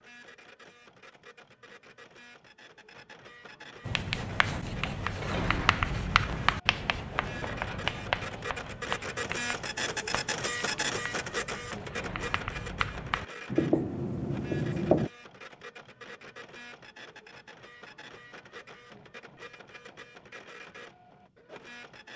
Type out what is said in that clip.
(no speech)